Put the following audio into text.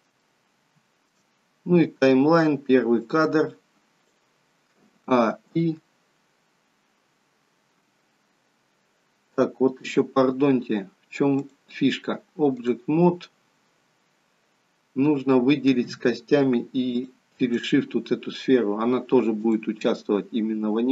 Ну и таймлайн, первый кадр. И так, вот еще, пардоньте, в чем фишка? Object Mode. Нужно выделить с костями и через Shift вот эту сферу. Она тоже будет участвовать именно в анимации.